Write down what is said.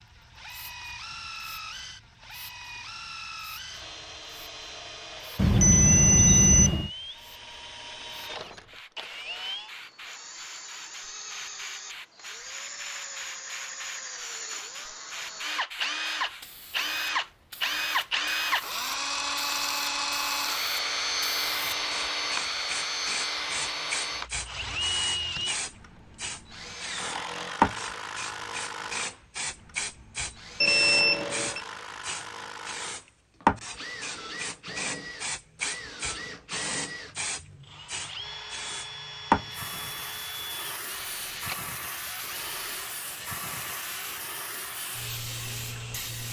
(no speech)